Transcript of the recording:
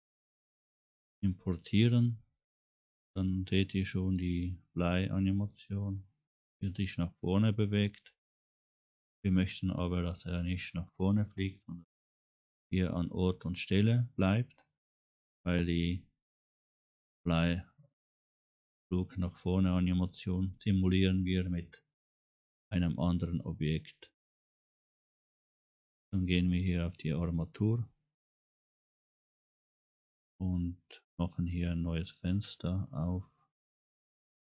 importieren, dann seht ihr schon die Bleianimation, wie er sich nach vorne bewegt. Wir möchten aber, dass er nicht nach vorne fliegt, sondern hier an Ort und Stelle bleibt, weil die Blei Flug nach vorne Animation simulieren wir mit einem anderen Objekt. Dann gehen wir hier auf die Armatur und machen hier ein neues Fenster auf.